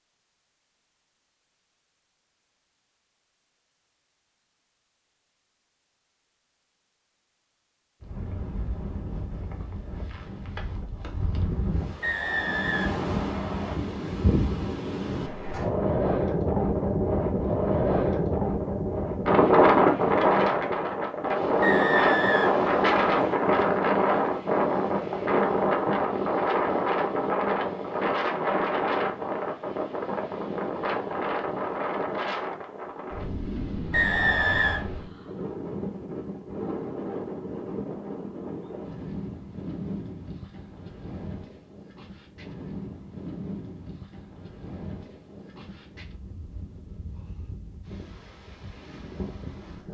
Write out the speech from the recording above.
(no speech)